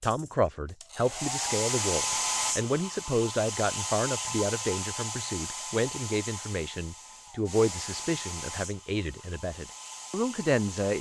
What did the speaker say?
Tom Crawford helped me to scale the wall, and when he supposed I had gotten far enough to be out of danger from pursuit, went and gave information to avoid the suspicion of having aided and abetted. Room Cadenza